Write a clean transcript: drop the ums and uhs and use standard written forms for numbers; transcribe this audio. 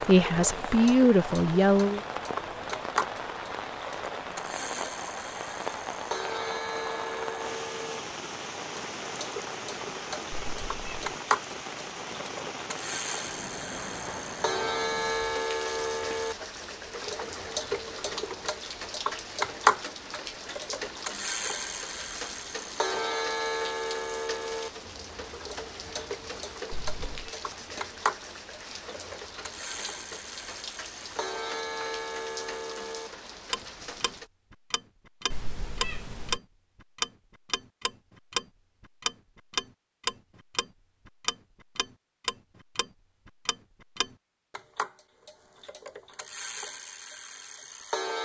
He has beautiful yellow